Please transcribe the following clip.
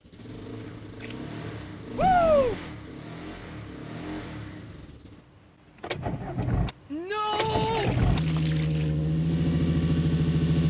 Woo! No!